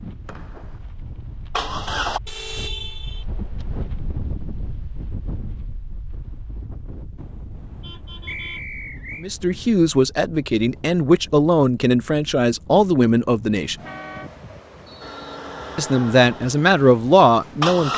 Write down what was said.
Mr. Hughes was advocating and which alone can enfranchise all the women of the nation. That, as a matter of law, no one